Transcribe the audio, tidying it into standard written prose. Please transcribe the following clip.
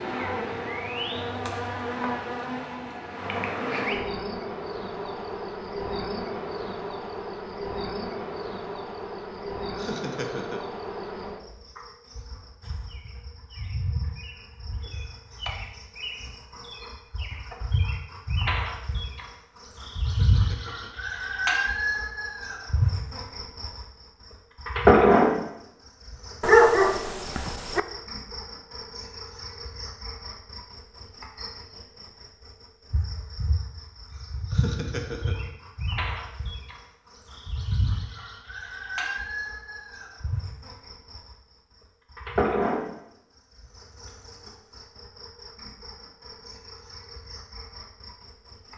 (no speech)